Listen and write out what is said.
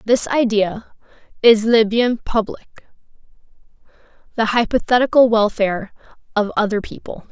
This idea is Libyan public, the hypothetical welfare of other people.